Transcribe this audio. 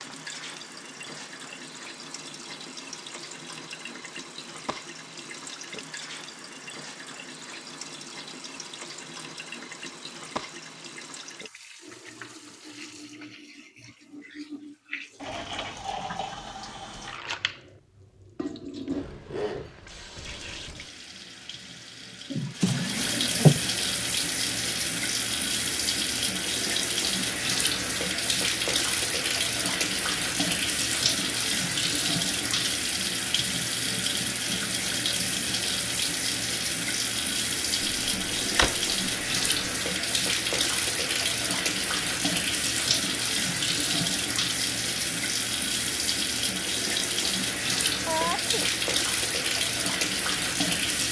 (no speech)